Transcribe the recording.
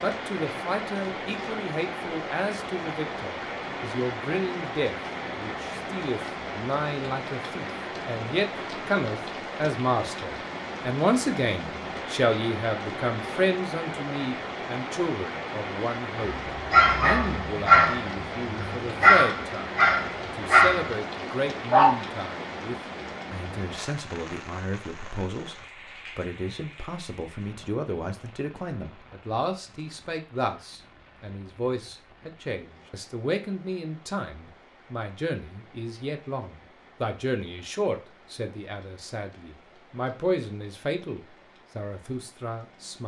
But to the fighter equally hateful as to the victor is your grinning death, which stealeth nigh like a thief, and yet cometh as master. And once again shall ye have become friends unto me, and children of one hope. And will I be with you for the third time, to celebrate the great noontide with you. I am very sensible of the honor of your proposals, but it is impossible for me to do otherwise than to decline them. At last he spake thus, and his voice had changed. Hast awakened me in time, my journey is yet long. Thy journey is short, said the adder sadly. My poison is fatal. Zarathustra smiled.